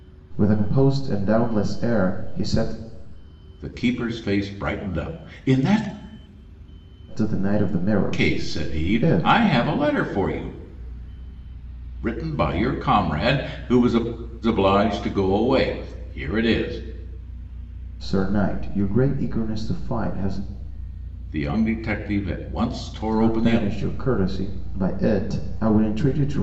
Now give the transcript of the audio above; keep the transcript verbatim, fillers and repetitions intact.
With a composed and doubtless air, he said. The keeper's face brightened up. In that... to the Knight of the Mirror. Case, said he, yeah. I have a letter for you. Written by your comrade, who was obliged to go away. Here it is. Sir Knight, your great eagerness to fight has... The young detective at once tore open the... your courtesy. By it, I would entreat you to